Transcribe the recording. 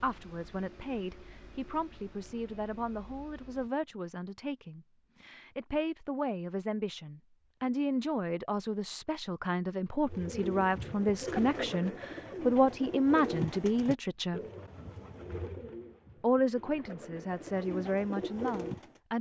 Afterwards, when it paid, he promptly perceived that upon the whole it was a virtuous undertaking. It paved the way of his ambition, and he enjoyed also the special kind of importance he derived from this connection with what he imagined to be literature. All his acquaintances had said he was very much in love, and